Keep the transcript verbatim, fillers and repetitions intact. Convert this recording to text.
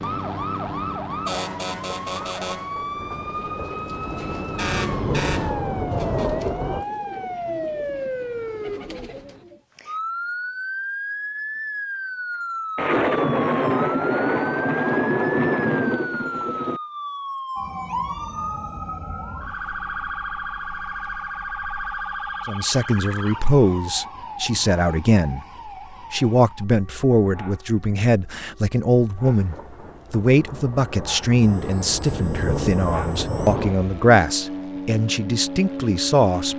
Some seconds of repose, she set out again. She walked bent forward with drooping head, like an old woman. The weight of the bucket strained and stiffened her thin arms. Walking on the grass, and she distinctly saw